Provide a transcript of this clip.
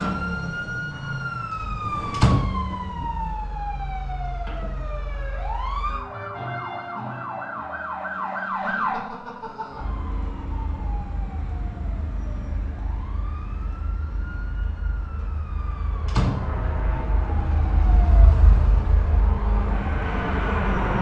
(no speech)